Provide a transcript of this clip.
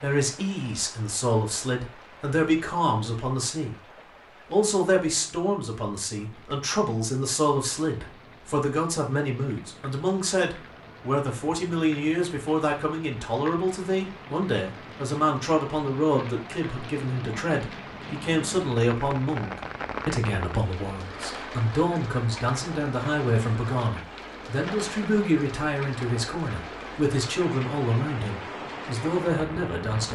There is ease in the soul of Slid, and there be calms upon the sea. Also there be storms upon the sea, and troubles in the soul of Slid. For the gods have many moods, and Mung said, Were the 40 million years before thy coming intolerable to thee? One day, as a man trod upon the road that Kib had given him to tread, he came suddenly upon Mung, hit again upon the worlds, and dawn comes dancing down the highway from Pagani. Then does Tribugi retire into his corner, with his children all around him, as though they had never danced